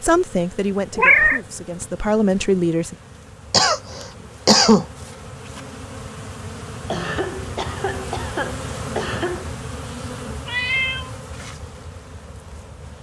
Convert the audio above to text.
Some think that he went to get proofs against the parliamentary leaders.